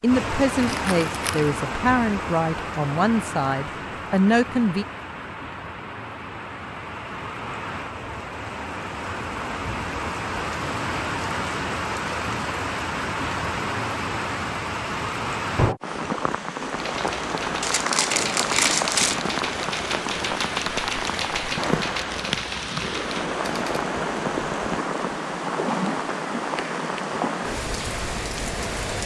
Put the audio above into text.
In the present case, there is apparent right on one side and no convenience.